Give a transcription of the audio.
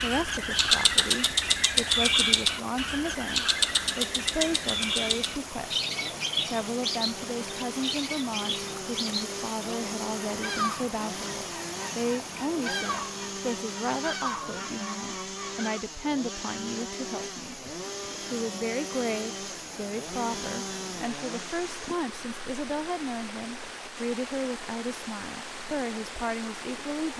The rest of his property, which was to be withdrawn from the bank, was disposed of in various bequests, several of them to those cousins in Vermont with whom his father had already been so bountiful. They only said, "This is rather awkward, you know, and I depend upon you to help me." He was very grave, very proper, and for the first time since Isabel had known him, greeted her without a smile. For his parting was equally